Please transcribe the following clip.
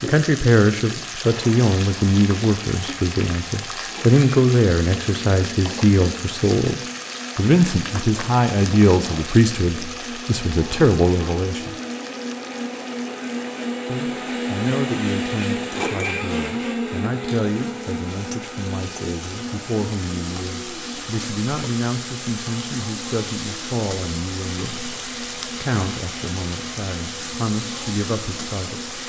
The country parish of Châtillon was in need of workers, was the answer. Let him go there and exercise his zeal for souls. For Vincent, with his high ideals of the priesthood, this was a terrible revelation. I know that you intend to try to do it, and I tell you, as a message from my Savior, before whom you kneel, that if you do not renounce this intention, his judgment will fall on you and yours. The Count, after a moment's silence, promised to give up his project.